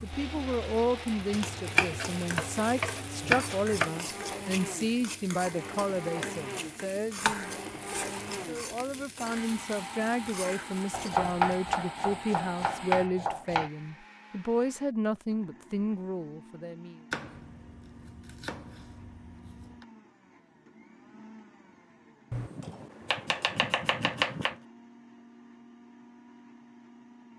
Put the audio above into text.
The people were all convinced of this, and when Sikes struck Oliver and seized him by the collar, they said, So Oliver found himself dragged away from Mr. Brownlow to the filthy house where lived Fagin. The boys had nothing but thin gruel for their meal.